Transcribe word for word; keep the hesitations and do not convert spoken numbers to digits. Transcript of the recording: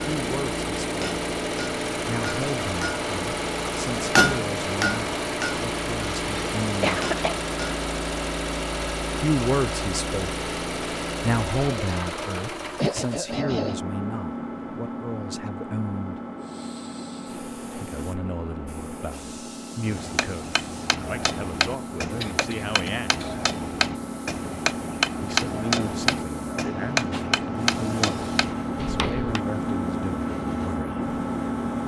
few words he spoke. Now hold them, since heroes are not what Christ has been. Few words he spoke. Now hold them, earth, since heroes may not what earls have owned. I think I want to know a little more about him. Mute's the code. I'd like to have a talk with him and see how he acts. He certainly knows something about it, and what his favorite record is doing.